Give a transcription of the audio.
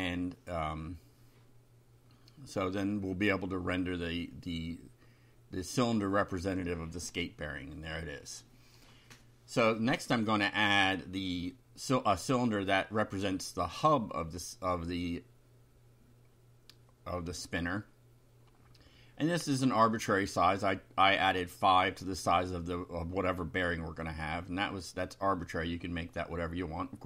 And so then we'll be able to render the cylinder representative of the skate bearing, and there it is. So next I'm going to add a cylinder that represents the hub of the spinner. And this is an arbitrary size. I added 5 to the size of whatever bearing we're going to have, and that's arbitrary. You can make that whatever you want.